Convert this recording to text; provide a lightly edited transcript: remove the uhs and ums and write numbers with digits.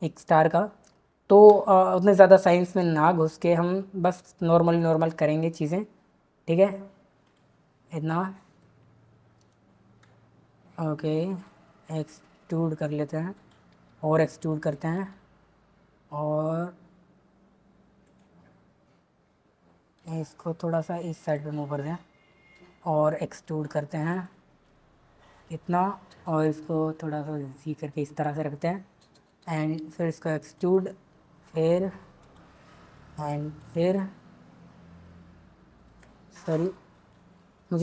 एक स्टार का। तो उतने ज़्यादा साइंस में ना घुस के हम बस नॉर्मल करेंगे चीज़ें, ठीक है। इतना ओके, एक्सट्रूड कर लेते हैं और एक्सट्रूड करते हैं और इसको थोड़ा सा इस साइड पे मूव कर दें और एक्सट्रूड करते हैं इतना, और इसको थोड़ा सा जी करके इस तरह से रखते हैं एंड फिर इसको एक्सट्रूड, फिर सॉरी